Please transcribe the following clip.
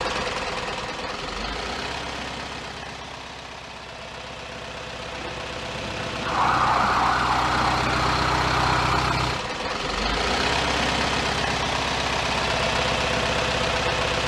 (no speech)